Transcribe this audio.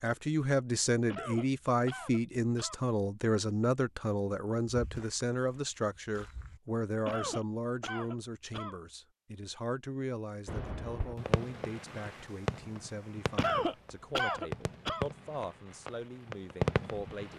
After you have descended 85 feet in this tunnel, there is another tunnel that runs up to the center of the structure where there are some large rooms or chambers. It is hard to realize that the telephone only dates back to 1875. It's a corner table, not far from the slowly moving four-bladed